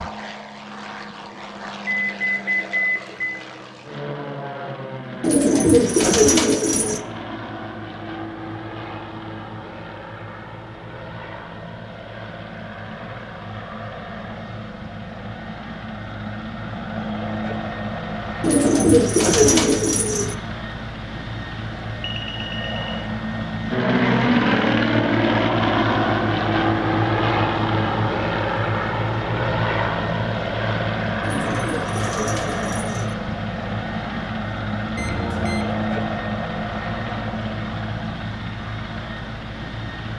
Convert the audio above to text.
(no speech)